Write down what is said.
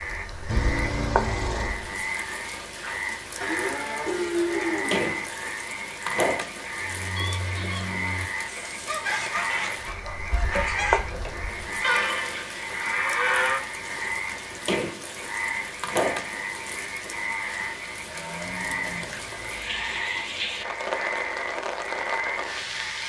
(no speech)